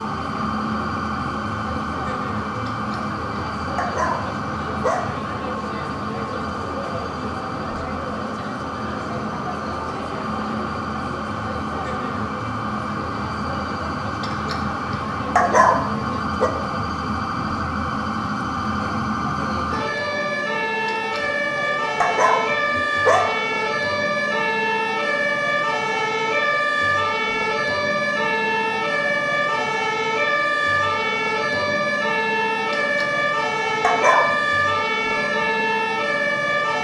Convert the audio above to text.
(no speech)